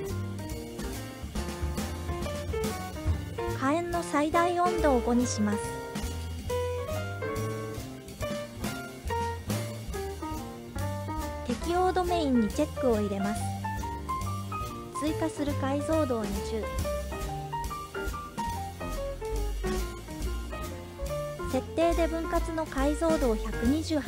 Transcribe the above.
火炎の最大温度を5にします。適応ドメインにチェックを入れます。追加する解像度を20。設定で分割の解像度を128